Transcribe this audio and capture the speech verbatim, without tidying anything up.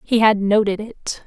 He had noted it.